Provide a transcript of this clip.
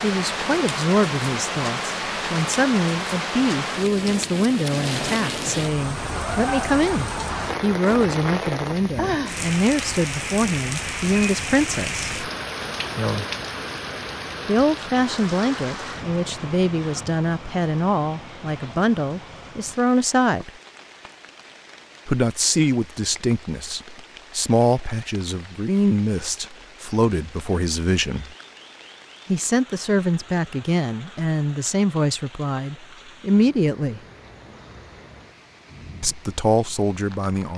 He was quite absorbed in his thoughts, when suddenly a bee flew against the window and attacked, saying, "Let me come in." He rose and opened the window, and there stood before him the youngest princess. The old-fashioned blanket, in which the baby was done up head and all, like a bundle, is thrown aside. Could not see with distinctness. Small patches of green mist floated before his vision. He sent the servants back again, and the same voice replied, "Immediately." The tall soldier by the arm